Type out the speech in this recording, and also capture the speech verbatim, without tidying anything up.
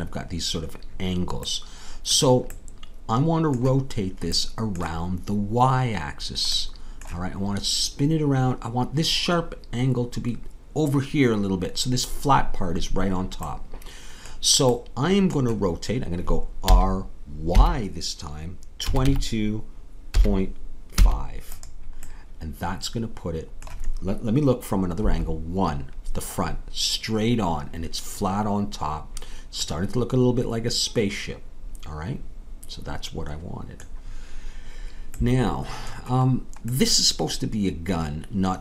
I've got these sort of angles. So I want to rotate this around the y-axis. All right, I want to spin it around. I want this sharp angle to be over here a little bit. So this flat part is right on top. So I am going to rotate. I'm going to go R Y this time, twenty-two point five. And that's going to put it, let, let me look from another angle, one, the front, straight on, and it's flat on top. Starting to look a little bit like a spaceship. All right, so that's what I wanted. Now, um, this is supposed to be a gun, not